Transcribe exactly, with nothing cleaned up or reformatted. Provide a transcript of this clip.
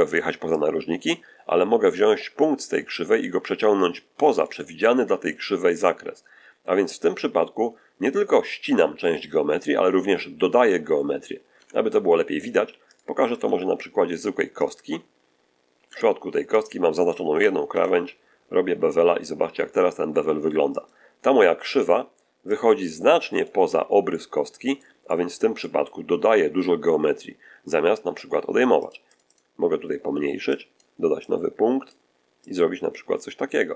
wyjechać poza narożniki, ale mogę wziąć punkt z tej krzywej i go przeciągnąć poza przewidziany dla tej krzywej zakres. A więc w tym przypadku nie tylko ścinam część geometrii, ale również dodaję geometrię. Aby to było lepiej widać, pokażę to może na przykładzie zwykłej kostki. W środku tej kostki mam zaznaczoną jedną krawędź, robię bewela i zobaczcie, jak teraz ten bewel wygląda. Ta moja krzywa wychodzi znacznie poza obrys kostki, a więc w tym przypadku dodaję dużo geometrii, zamiast na przykład odejmować. Mogę tutaj pomniejszyć, dodać nowy punkt i zrobić na przykład coś takiego.